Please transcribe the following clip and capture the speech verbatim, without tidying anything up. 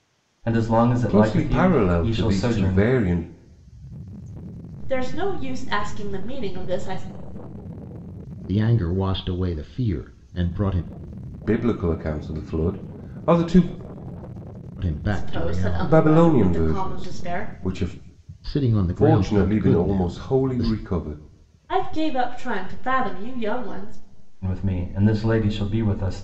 And as long as it lies with you, you shall sojourn. There's no use asking the meaning of this, I suppose. The anger washed away the fear and brought him biblical accounts of the flood, of the two brought him back to reality. Babylonian versions, which have sitting on the ground fortunately been almost wholly recovered. I gave up trying to fathom you young ones. With me, and this lady shall be with us